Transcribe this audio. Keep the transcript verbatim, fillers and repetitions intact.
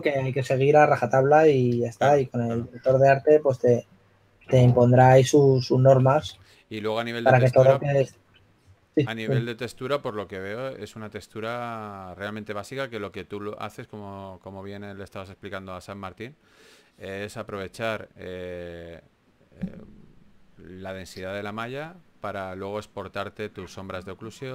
que hay que seguir a rajatabla y ya está. Y con el director de arte pues te, te impondrá ahí sus, sus normas. Y luego a nivel de para textura, que todo que es... sí, a nivel sí. de textura, por lo que veo, es una textura realmente básica, que lo que tú haces, como, como bien le estabas explicando a San Martín, es aprovechar eh, eh, la densidad de la malla para luego exportarte tus sombras de oclusión,